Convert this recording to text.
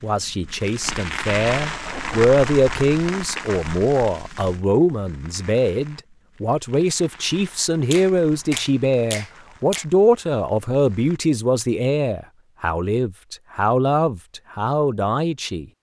Was she chaste and fair, worthy a king's, or more a Roman's bed? What race of chiefs and heroes did she bear? What daughter of her beauties was the heir? How lived, how loved, how died she?